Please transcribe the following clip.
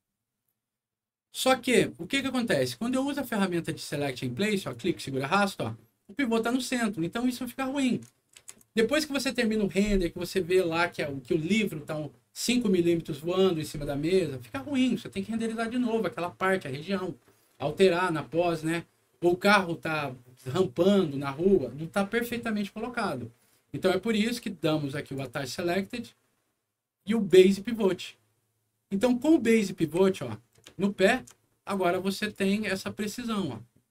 Só que, o que acontece? Quando eu uso a ferramenta de Select in Place, ó, clique, segura, arrasto, ó, o pivô está no centro, então isso fica ruim. Depois que você termina o render, que você vê lá que o livro está 5 milímetros voando em cima da mesa, fica ruim, você tem que renderizar de novo aquela parte, a região, alterar na pós, né? Ou o carro está rampando na rua, não está perfeitamente colocado. Então é por isso que damos aqui o Attach Selected e o Base Pivot. Então com o Base Pivot, ó, no pé, agora você tem essa precisão, ó.